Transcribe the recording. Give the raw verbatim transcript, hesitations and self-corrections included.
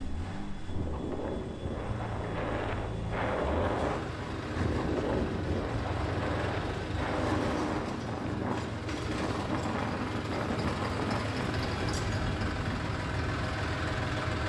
(no speech)